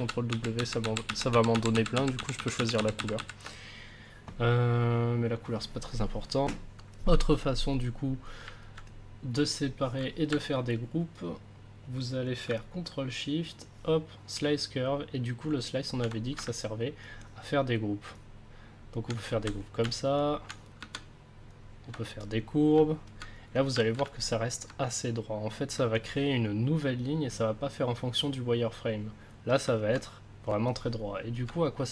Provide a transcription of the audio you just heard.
CTRL W, ça va m'en donner plein, du coup je peux choisir la couleur. Mais la couleur c'est pas très important. Autre façon du coup de séparer et de faire des groupes, vous allez faire CTRL SHIFT, hop, Slice Curve, et du coup le slice on avait dit que ça servait à faire des groupes. Donc on peut faire des groupes comme ça, on peut faire des courbes. Là vous allez voir que ça reste assez droit. En fait ça va créer une nouvelle ligne et ça va pas faire en fonction du wireframe. Là ça va être vraiment très droit. Et du coup à quoi